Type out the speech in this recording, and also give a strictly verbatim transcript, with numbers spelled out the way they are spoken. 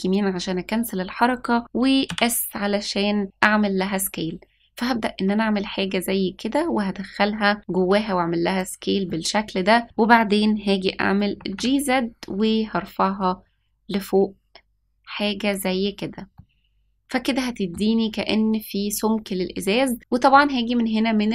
يمين عشان اكنسل الحركة، واس علشان اعمل لها سكيل. فهبدأ ان انا اعمل حاجة زي كده وهدخلها جواها واعمل لها سكيل بالشكل ده، وبعدين هاجي اعمل جي زد وهرفعها لفوق حاجة زي كده. فكده هتديني كأن في سمك للإزاز. وطبعا هاجي من هنا من